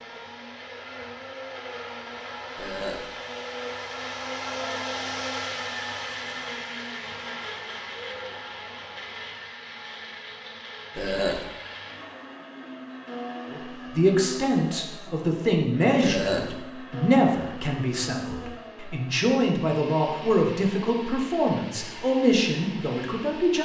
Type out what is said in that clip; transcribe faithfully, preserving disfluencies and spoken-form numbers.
Uh, uh, The extent of the thing measured never can be settled. Enjoined by the law were of difficult performance, omission, though it could not be